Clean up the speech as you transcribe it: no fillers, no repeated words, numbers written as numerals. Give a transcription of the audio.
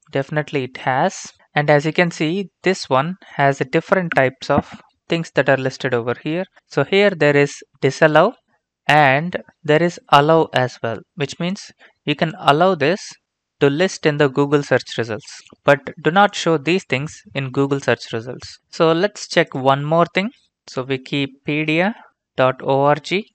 Definitely it has. And as you can see, this one has a different types of things that are listed over here. So here there is disallow and there is allow as well, which means you can allow this to list in the Google search results, but do not show these things in Google search results. So let's check one more thing. So wikipedia.org